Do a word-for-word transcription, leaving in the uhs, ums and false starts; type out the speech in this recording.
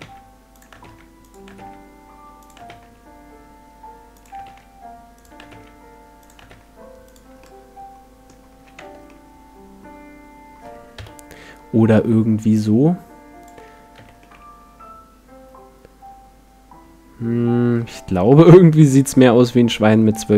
Oder irgendwie so. Hm, ich glaube, irgendwie sieht es mehr aus wie ein Schwein mit zwölf